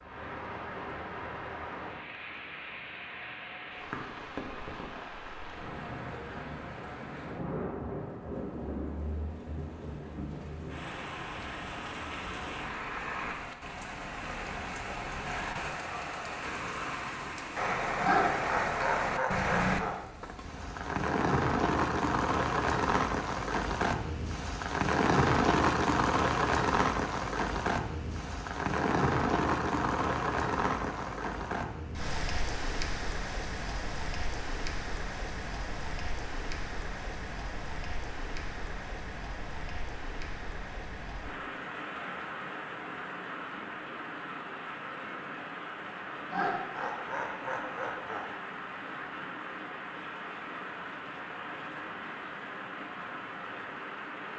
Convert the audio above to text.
(no speech)